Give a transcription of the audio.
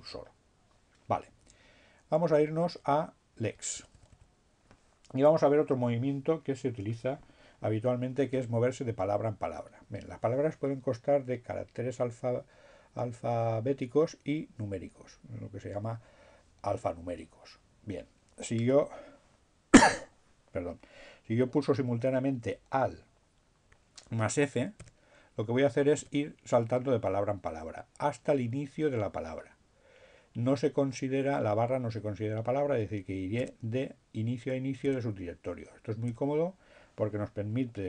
cursor. Vale. Vamos a irnos a Lex. Y vamos a ver otro movimiento que se utiliza habitualmente, que es moverse de palabra en palabra. Bien, las palabras pueden constar de caracteres alfabéticos y numéricos, lo que se llama alfanuméricos. Bien, si yo pulso simultáneamente Alt más F, lo que voy a hacer es ir saltando de palabra en palabra hasta el inicio de la palabra. No se considera, la barra no se considera palabra, es decir, que iré de inicio a inicio de su directorio. Esto es muy cómodo porque nos permite